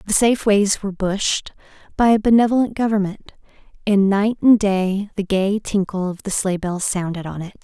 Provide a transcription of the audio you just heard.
The Safeways were bushed by a benevolent government, and night and day the gay tinkle of the sleigh bells sounded on it.